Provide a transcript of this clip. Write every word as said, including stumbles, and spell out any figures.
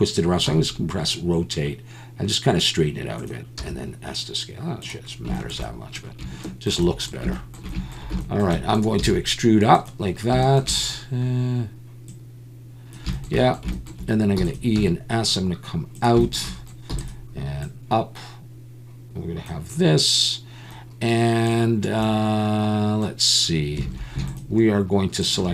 twist it around. So I'm going to press rotate and just kind of straighten it out a bit. And then S to scale. Oh, shit, it matters that much, but just looks better. All right, I'm going to extrude up like that. Uh, yeah, and then I'm going to E and S. I'm going to come out and up. We're going to have this. And uh, let's see. We are going to select